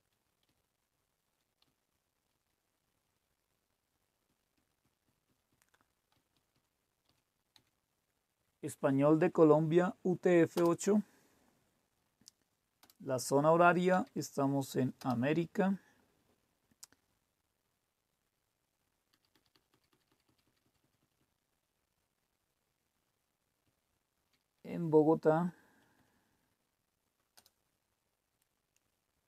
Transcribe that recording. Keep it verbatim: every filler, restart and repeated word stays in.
Español de Colombia, U T F ocho. La zona horaria, estamos en América. En Bogotá.